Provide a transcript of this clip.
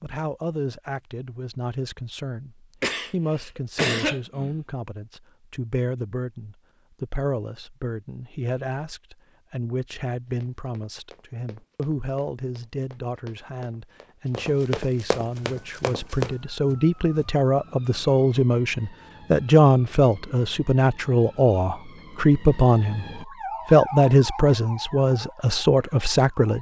but how others acted was not his concern. He must consider his own competence to bear the burden, the perilous burden he had asked and which had been promised to him. Who held his dead daughter's hand, and showed a face on which was printed so deeply the terror of the soul's emotion, that John felt a supernatural awe creep upon him, felt that his presence was a sort of sacrilege.